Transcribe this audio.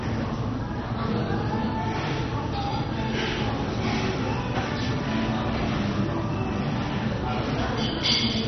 (no speech)